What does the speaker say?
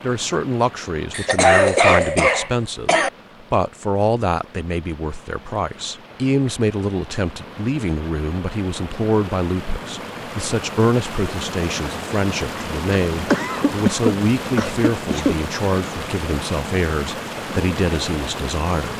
There are certain luxuries which a man will find to be expensive, but for all that they may be worth their price. Eames made a little attempt at leaving the room, but he was implored by Lupus, with such earnest protestations of friendship to remain, and was so weakly fearful of being charged with giving himself airs, that he did as he was desired.